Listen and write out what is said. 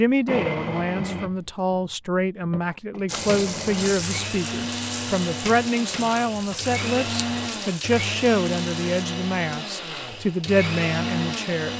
Jimmy Dale glanced from the tall, straight, immaculately clothed figure of the speaker, from the threatening smile on the set lips that just showed under the edge of the mask, to the dead man in the chair.